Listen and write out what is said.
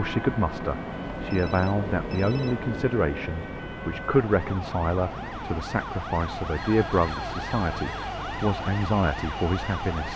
she could muster, she avowed that the only consideration which could reconcile her to the sacrifice of her dear brother's society was anxiety for his happiness.